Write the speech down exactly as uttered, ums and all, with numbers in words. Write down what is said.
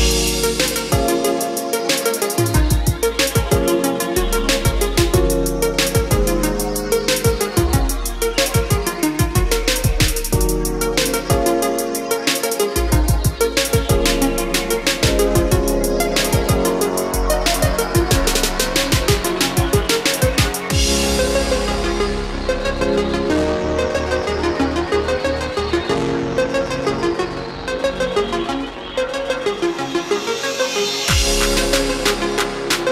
(no speech)